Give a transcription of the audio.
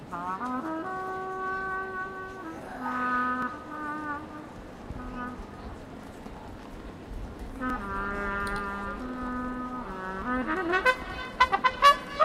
(no speech)